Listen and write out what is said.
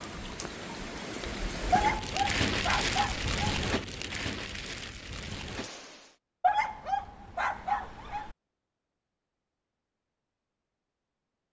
(no speech)